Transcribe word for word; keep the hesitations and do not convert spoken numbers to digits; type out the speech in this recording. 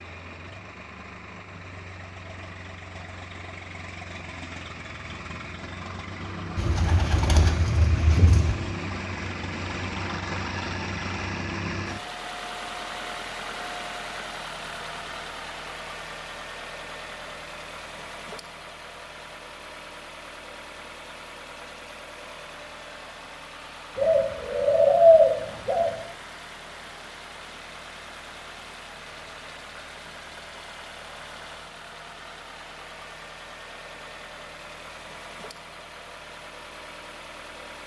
(no speech)